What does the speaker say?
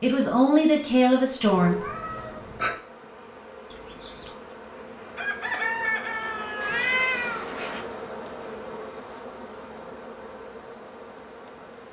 It was only the tale of a storm.